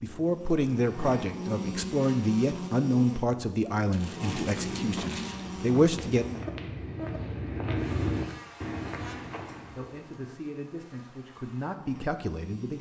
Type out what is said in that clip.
Before putting their project of exploring the yet unknown parts of the island into execution, they wished to get out into the sea at a distance which could not be calculated with